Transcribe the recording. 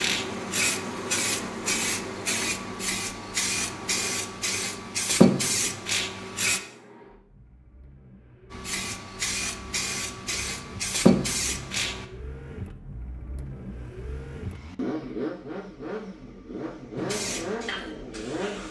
(no speech)